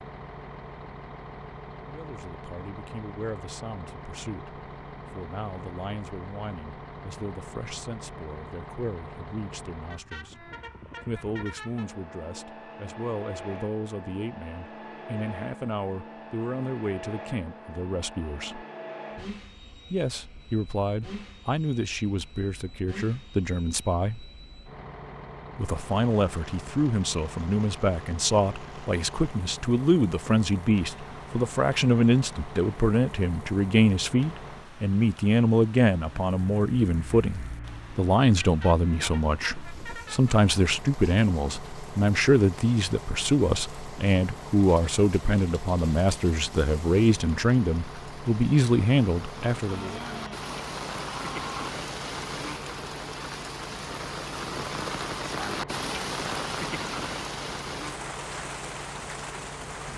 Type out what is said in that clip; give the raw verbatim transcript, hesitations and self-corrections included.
The others of the party became aware of the sounds of pursuit, for now the lions were whining as though the fresh scent spore of their quarry had reached their nostrils. Smith Oldwick's wounds were dressed, as well as were those of the ape-man, and in half an hour they were on their way to the camp of their rescuers. "Yes," he replied, "I knew that she was Bierstkircher, the German spy." With a final effort he threw himself from Numa's back and sought, by his quickness, to elude the frenzied beast for the fraction of an instant that would permit him to regain his feet and meet the animal again upon a more even footing. The lions don't bother me so much. Sometimes they're stupid animals, and I'm sure that these that pursue us, and who are so dependent upon the masters that have raised and trained them, will be easily handled after the war.